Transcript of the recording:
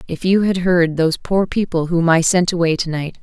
If you had heard those poor people whom I sent away tonight,